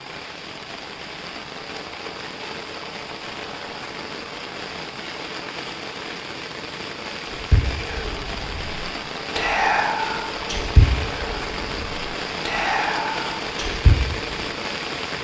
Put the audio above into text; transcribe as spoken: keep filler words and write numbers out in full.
(no speech)